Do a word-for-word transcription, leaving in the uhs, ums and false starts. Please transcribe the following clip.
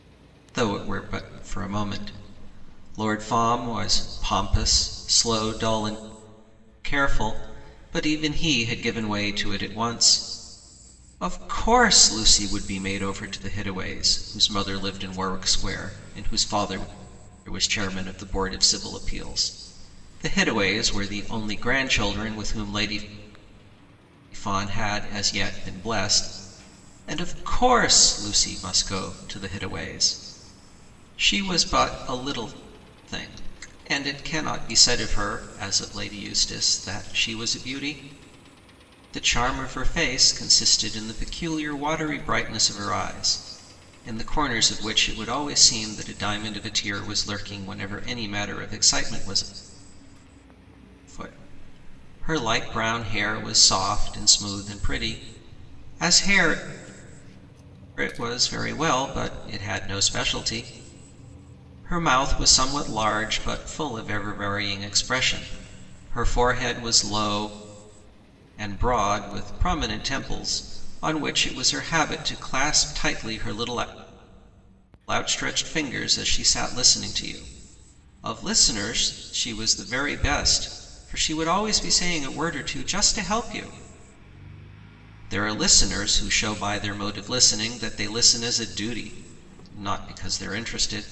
though it were but for a moment. Lord Fawn was pompous, slow, dull, and careful, but even he had given way to it at once. Of course Lucy would be made over to the Hittaways, whose mother lived in Warwick Square, and whose father was chairman of the Board of Civil Appeals. The Hittaways were the only grandchildren with whom Lady Fawn had as yet been blessed, and of course Lucy must go to the Hittaways. She was but a little thing, and it cannot be said of her, as of Lady Eustace, that she was a beauty. The charm of her face consisted in the peculiar watery brightness of her eyes, in the corners of which it would always seem that a diamond of a tear was lurking whenever any matter of excitement was afoot. Her light brown hair was soft and smooth and pretty. As hair it was very well, but it had no specialty. Her mouth was somewhat large, but full of ever-varying expression. Her forehead was low and broad, with prominent temples, on which it was her habit to clasp tightly her little outstretched fingers as she sat listening to you. Of listeners she was the very best, for she would always be saying a word or two just to help you. There are listeners who show by their mode of listening that they listen as a duty, not because they're interested.